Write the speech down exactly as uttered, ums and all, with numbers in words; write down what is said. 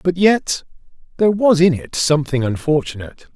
But yet, there was in it something unfortunate.